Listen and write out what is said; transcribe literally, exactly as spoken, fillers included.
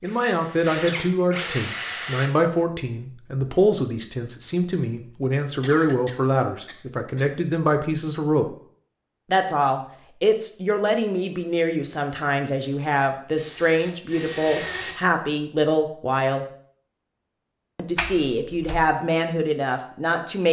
In my outfit I had two large tents, nine by fourteen, and the poles of these tents, it seemed to me, would answer very well for ladders, if I connected them by pieces of rope. That's all. It's your letting me be near you sometimes as you have this strange, beautiful, happy little while to see if you'd have manhood enough not to make